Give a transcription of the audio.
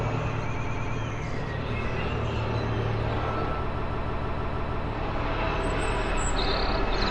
(no speech)